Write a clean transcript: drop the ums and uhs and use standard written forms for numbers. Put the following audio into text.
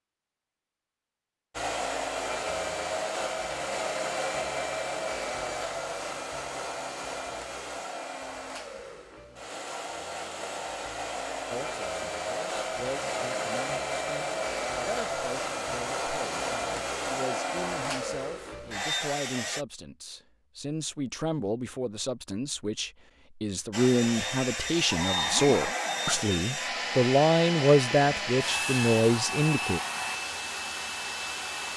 Disquieting substance, since we tremble before the substance which is the ruined habitation of the soul. Firstly, the line was that which the noise indicated.